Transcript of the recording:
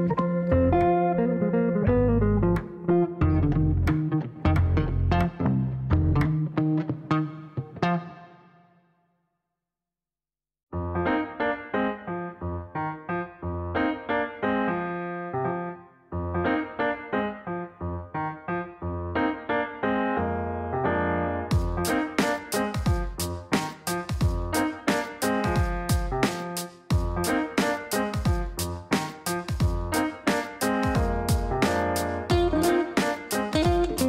(no speech)